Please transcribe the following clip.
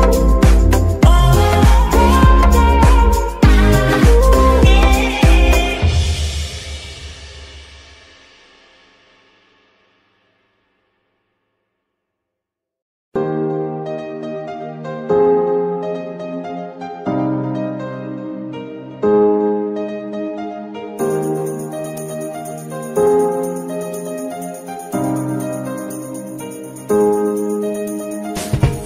(no speech)